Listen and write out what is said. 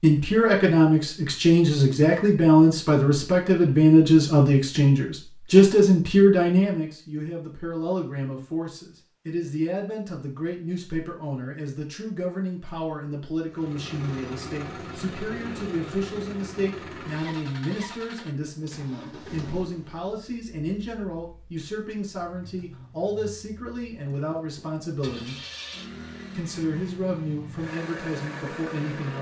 In pure economics, exchange is exactly balanced by the respective advantages of the exchangers. Just as in pure dynamics, you have the parallelogram of forces. It is the advent of the great newspaper owner as the true governing power in the political machinery of the state, superior to the officials in the state, nominating ministers and dismissing them, imposing policies and, in general, usurping sovereignty, all this secretly and without responsibility. Consider his revenue from advertisement before anything else.